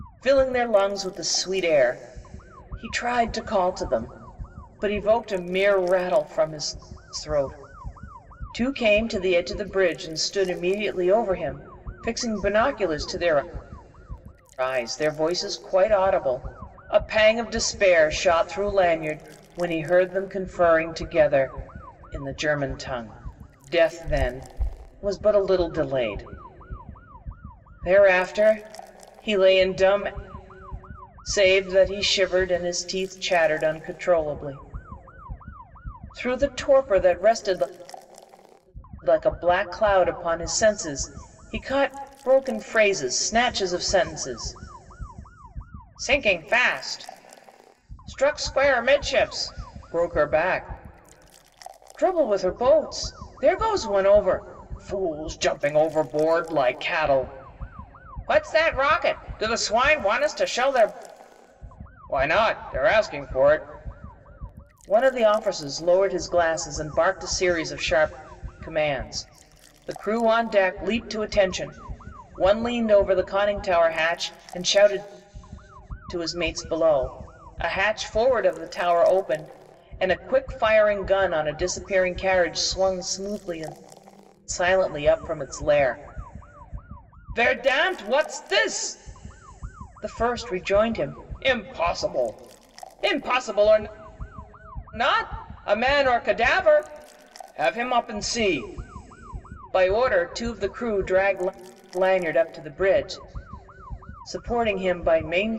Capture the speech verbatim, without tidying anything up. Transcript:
filling their lungs with the sweet air. He tried to call to them, but evoked a mere rattle from his throat. Two came to the edge of the bridge and stood immediately over him, fixing binoculars to their eyes, their voices quite audible. A pang of despair shot through Lanyard when he heard them conferring together in the German tongue. Death, then, was but a little delayed. Thereafter, he lay in dumb, save that he shivered and his teeth chattered uncontrollably. Through the torpor that rested like a black cloud upon his senses, he caught broken phrases, snatches of sentences. "Sinking fast." "Struck square amidships." "Broke her back." "Trouble with her boats." "There goes one over." "Fools jumping overboard like cattle." "What's that rocket? Do the swine want us to show their—" "Why not? They're asking for it." One of the officers lowered his glasses and barked a series of sharp commands. The crew on deck leaped to attention. One leaned over the conning tower hatch and shouted to his mates below. A hatch forward of the tower opened, and a quick-firing gun on a disappearing carriage swung smoothly and silently up from its lair. "Verdammt, what's this?" The first rejoined him. "Impossible." "Impossible or n not? A man or cadaver?" "Have him up and see." By order, two of the crew dragged Lanyard up to the bridge, supporting him by main